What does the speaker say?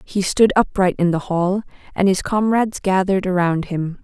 He stood upright in the hall, and his comrades gathered around him.